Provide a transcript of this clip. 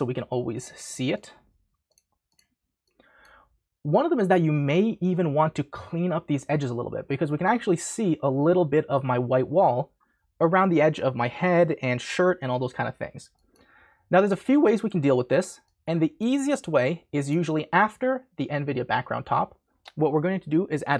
so we can always see it. One of them is that you may even want to clean up these edges a little bit, because we can actually see a little bit of my white wall around the edge of my head and shirt and all those kind of things. Now there's a few ways we can deal with this, and the easiest way is usually after the NVIDIA background top. What we're going to do is add